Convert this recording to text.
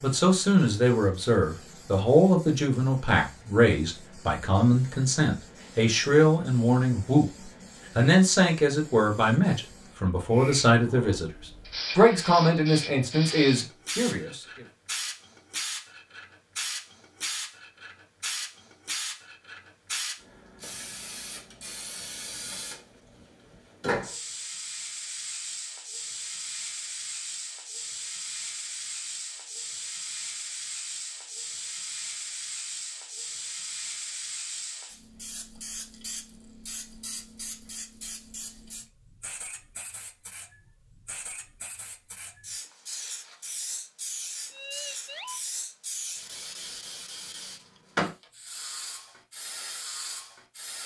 But so soon as they were observed, the whole of the juvenile pack raised, by common consent, a shrill and warning whoop, and then sank as it were by magic from before the sight of their visitors. Greg's comment in this instance is furious.